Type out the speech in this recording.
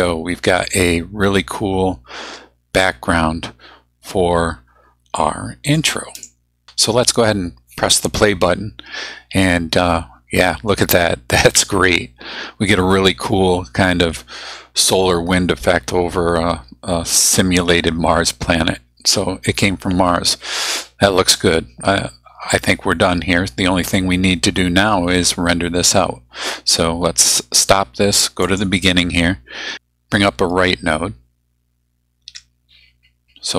go. We've got a really cool background for our intro. So let's go ahead and press the play button, and yeah, look at that. That's great. We get a really cool kind of solar wind effect over a simulated Mars planet. So it came from Mars. That looks good. I think we're done here. The only thing we need to do now is render this out. So let's stop this, go to the beginning here, bring up a write node.